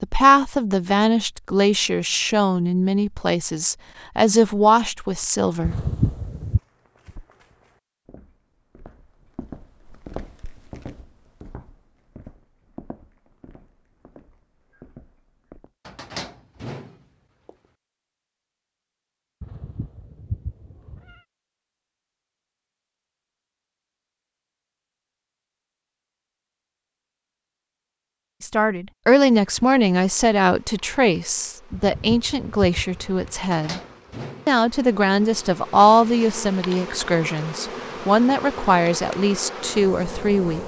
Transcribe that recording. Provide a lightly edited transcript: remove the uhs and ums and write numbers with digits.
The path of the vanished glacier shone in many places as if washed with silver. Started. Early next morning I set out to trace the ancient glacier to its head. Now to the grandest of all the Yosemite excursions, one that requires at least 2 or 3 weeks.